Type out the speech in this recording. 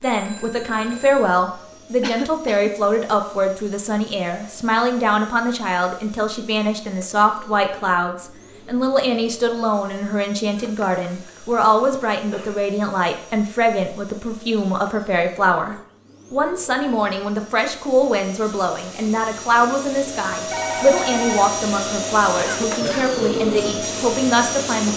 Then, with a kind farewell, the gentle fairy floated upward through the sunny air, smiling down upon the child until she vanished in the soft white clouds, and little Annie stood alone in her enchanted garden, where all was brightened with the radiant light, and fragrant with the perfume of her fairy flower. One sunny morning, when the fresh, cool winds were blowing, and not a cloud was in the sky, little Annie walked among her flowers, looking carefully into each, hoping thus to find the